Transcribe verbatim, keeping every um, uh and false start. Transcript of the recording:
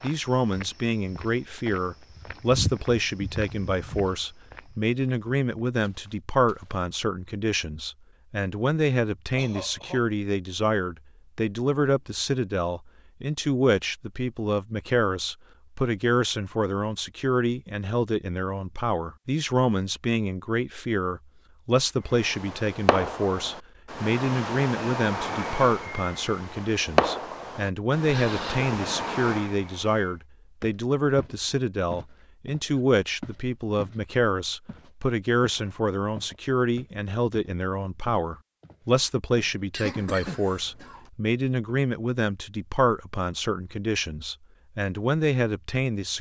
These Romans, being in great fear lest the place should be taken by force, made an agreement with them to depart upon certain conditions. And when they had obtained the security they desired, they delivered up the citadel, into which the people of Machaerus put a garrison for their own security, and held it in their own power. These Romans, being in great fear lest the place should be taken by force, made an agreement with them to depart upon certain conditions. And when they had obtained the security they desired, they delivered up the citadel, into which the people of Machaerus put a garrison for their own security, and held it in their own power. Lest the place should be taken by force, made an agreement with them to depart upon certain conditions. And when they had obtained the